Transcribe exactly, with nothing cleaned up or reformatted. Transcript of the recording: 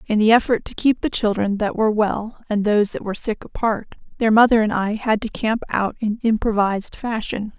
In the effort to keep the children that were well and those that were sick apart, their mother and I had to camp out in improvised fashion.